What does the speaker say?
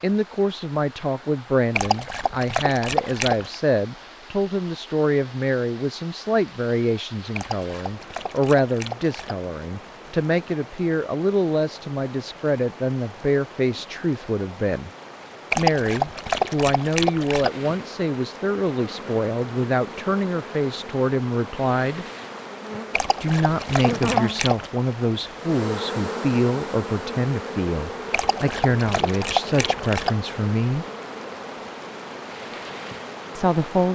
In the course of my talk with Brandon, I had, as I have said, told him the story of Mary with some slight variations in coloring, or rather discoloring, to make it appear a little less to my discredit than the barefaced truth would have been. Mary, who I know you will at once say was thoroughly spoiled, without turning her face toward him, replied, "Do not make of yourself one of those fools who feel or pretend to feel, I care not which, such preference for me." Saw the full